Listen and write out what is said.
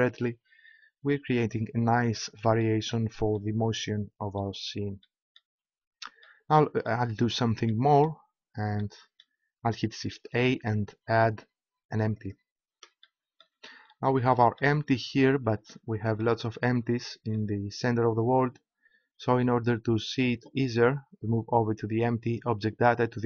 correctly, we're creating a nice variation for the motion of our scene. I'll do something more, and I'll hit Shift A and add an empty. Now we have our empty here, but we have lots of empties in the center of the world. So in order to see it easier, we move over to the empty object data to